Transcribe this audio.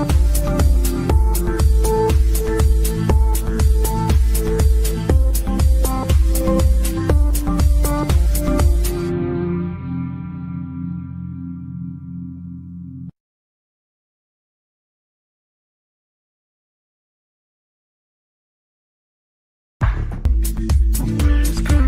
(no speech)